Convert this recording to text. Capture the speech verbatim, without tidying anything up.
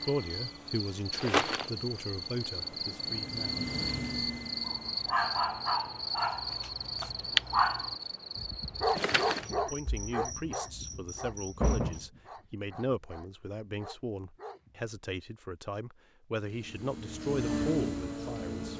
Claudia, who was in truth the daughter of Bota, was freed now. Appointing new priests for the several colleges, he made no appointments without being sworn. He hesitated for a time whether he should not destroy them all with fire and sword.